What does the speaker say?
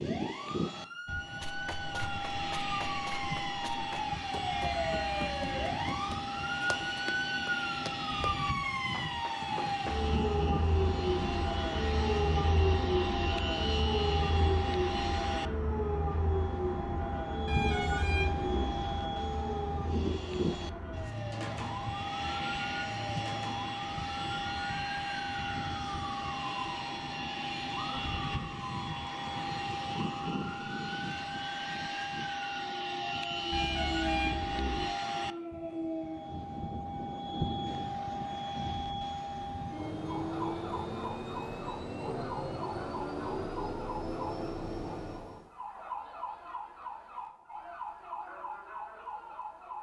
(no speech)